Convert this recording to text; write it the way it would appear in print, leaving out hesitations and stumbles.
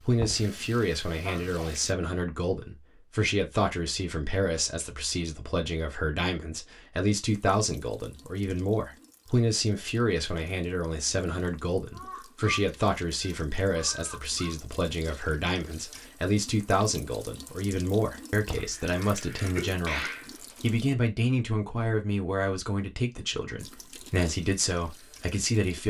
Polina seemed furious when I handed her only 700 gulden, for she had thought to receive from Paris, as the proceeds of the pledging of her diamonds, at least 2,000 gulden, or even more. Polina seemed furious when I handed her only 700 gulden, for she had thought to receive from Paris, as the proceeds of the pledging of her diamonds, at least 2,000 gulden, or even more. Staircase that I must attend the general. He began by deigning to inquire of me where I was going to take the children, and as he did so, I could see that he